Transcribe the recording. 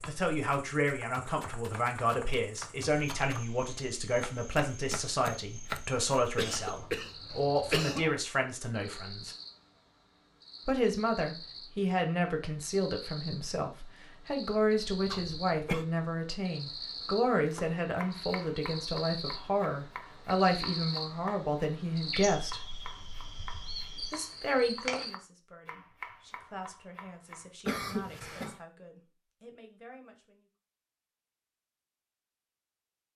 To tell you how dreary and uncomfortable the Vanguard appears is only telling you what it is to go from the pleasantest society to a solitary cell, or from the dearest friends to no friends. But his mother, he had never concealed it from himself, had glories to which his wife would never attain, glories that had unfolded against a life of horror, a life even more horrible than he had guessed. "This is very good, Mrs. Birdie." She clasped her hands as if she could not express how good. "It made very much when you